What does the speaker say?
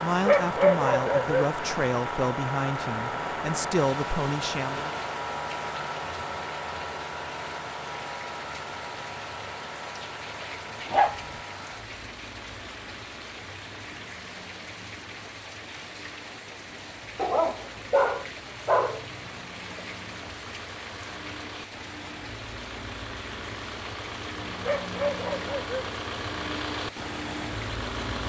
Mile after mile of the rough trail fell behind him, and still the pony shambled.